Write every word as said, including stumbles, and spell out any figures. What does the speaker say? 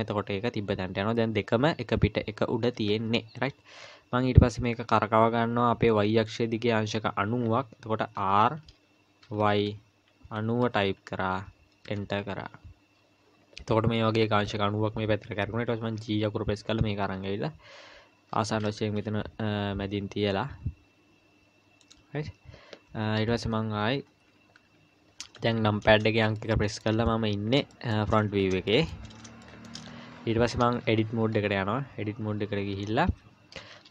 එතකොට ඒක තිබ්බ තැනට යනවා. දැන් දෙකම එක පිට එක උඩ තියෙන්නේ. රයිට්. මම ඊට පස්සේ මේක කරකව ගන්නවා අපේ y අක්ෂය දිගේ අංශක අනූවක්. එතකොට r y අනූව ටයිප් කරා එන්ටර් කරා. එතකොට මේ වගේ කාංශක අනූවක් මේ පැත්තට කරගුණා. ඊට පස්සේ මම G අකුර ප්‍රෙස් කරලා මේක අරන් ගිහලා ආසන්න වශයෙන් මෙතන මැදින් තියලා right ඊට පස්සේ මම ආයි දැන් numpad එකේ අංක එක ප්‍රෙස් කරලා මම ඉන්නේ front view එකේ. ඊට පස්සේ මම edit mode එකට යනවා. edit mode එකට ගිහිල්ලා